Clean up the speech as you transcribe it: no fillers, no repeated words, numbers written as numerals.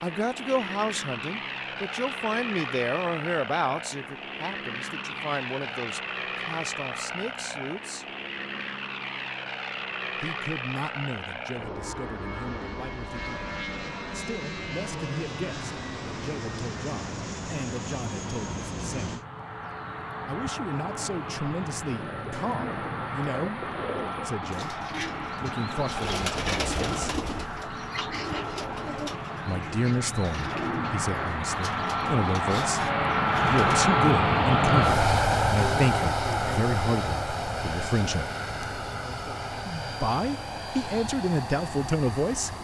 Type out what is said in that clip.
I've got to go house hunting, but you'll find me there or hereabouts if it happens that you find one of those cast-off snake suits. He could not know that Joe had discovered in him the writer of the article. Still, less could he have guessed that Joe had told John, and that John had told us the same. I wish you were not so tremendously calm, you know, said Joe, looking thoughtfully into Joe's face. My dear Miss Thorne, he said earnestly, in a low voice, you are too good and kind, and I thank you very heartily for your friendship. Bye? He answered in a doubtful tone of voice.